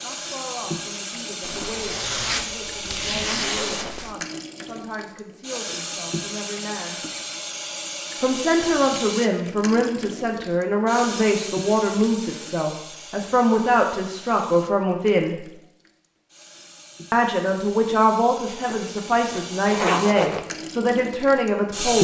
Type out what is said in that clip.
Not far off, in the beating of the waves behind which a dissolved ray of the sun sometimes conceals himself from every man. From centre unto rim, from rim to centre, in a round vase the water moves itself, as from without 'tis struck, or from within. Imagine unto which our vault as heaven sufficeth night and day, so that in turning of its poles